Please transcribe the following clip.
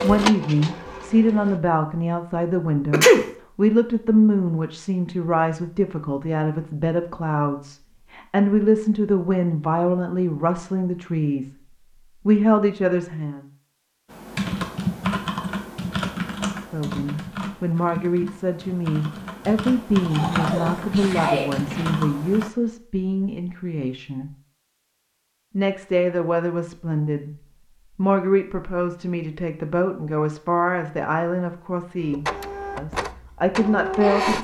One evening, seated on the balcony outside the window, we looked at the moon, which seemed to rise with difficulty out of its bed of clouds, and we listened to the wind violently rustling the trees. We held each other's hands. When Marguerite said to me, "Every being who is not the beloved one seems a useless being in creation." Next day the weather was splendid. Marguerite proposed to me to take the boat and go as far as the island of Croissy. I could not fail to